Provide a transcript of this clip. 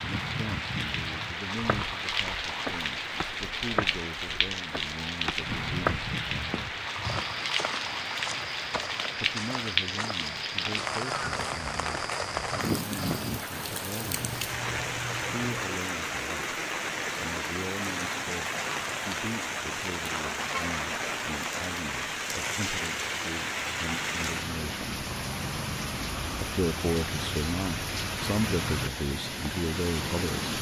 Macbeth indeed, the dominions of the Catholic King, defeated those of Rome, the dominions of the Venus of Catholic. But the mother Helena, who gave birth to the family, who alone and with the old man spoke, he beat the table with his hand in an agony of impotent grief and indignation. Therefore, it is so long. Some vicars of these, and who obey others,